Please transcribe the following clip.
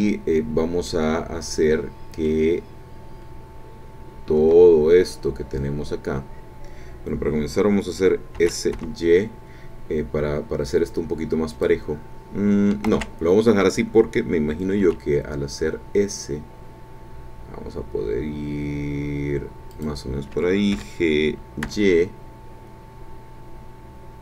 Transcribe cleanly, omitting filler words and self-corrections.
Y vamos a hacer que todo esto que tenemos acá, bueno, para comenzar vamos a hacer SY para hacer esto un poquito más parejo. No, lo vamos a dejar así porque me imagino yo que al hacer S vamos a poder ir más o menos por ahí, GY,